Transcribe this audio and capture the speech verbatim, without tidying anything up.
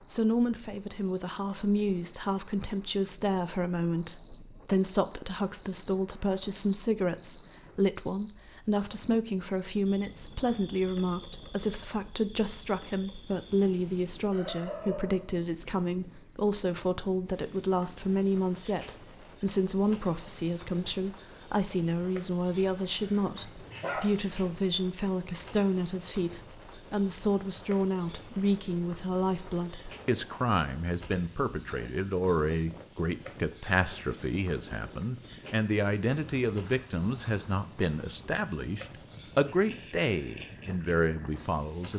Sir Norman favoured him with a half-amused, half-contemptuous stare for a moment, then stopped at a huckster's stall to purchase some cigarettes, lit one, and after smoking for a few minutes, pleasantly remarked, as if the fact had just struck him, that Lily the astrologer, who predicted its coming, also foretold that it would last for many months yet, and since one prophecy has come true, I see no reason why the others should not. Beautiful Vision fell like a stone at his feet, and the sword was drawn out, reeking with her lifeblood. His crime has been perpetrated, or a great catastrophe has happened, and the identity of the victims has not been established, a great day invariably follows